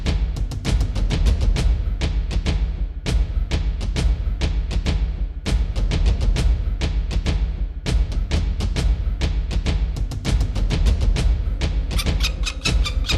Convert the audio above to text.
(no speech)